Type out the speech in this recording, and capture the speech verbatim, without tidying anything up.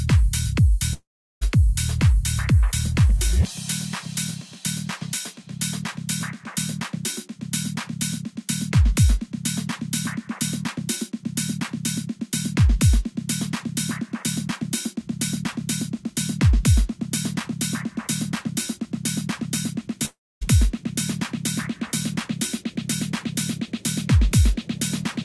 (no speech)